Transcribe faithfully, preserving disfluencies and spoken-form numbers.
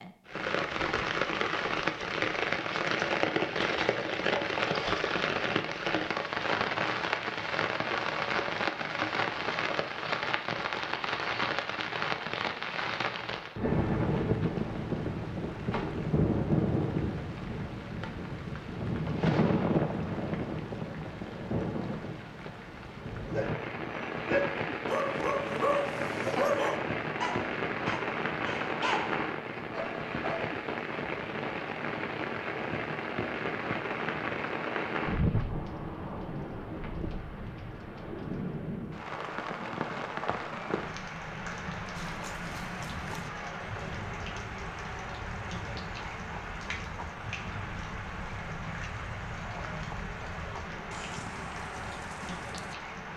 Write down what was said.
(no speech)